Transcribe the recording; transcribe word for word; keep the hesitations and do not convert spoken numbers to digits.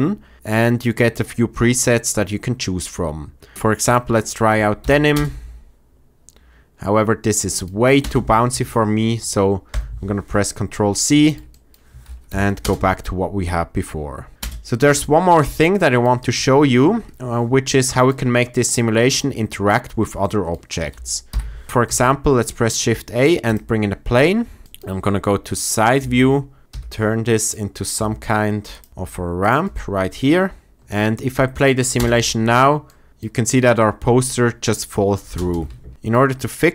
and you get a few presets that you can choose from. For example, let's try out denim. However, this is way too bouncy for me, so I'm gonna press control C and go back to what we had before. So there's one more thing that I want to show you, uh, which is how we can make this simulation interact with other objects. For example, let's press Shift A and bring in a plane. I'm gonna go to side view, turn this into some kind of a ramp right here. And if I play the simulation now, you can see that our poster just falls through. In order to fix